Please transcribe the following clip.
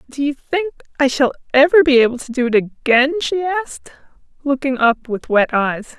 "Do you think I shall ever be able to do it again?" she asked, looking up with wet eyes.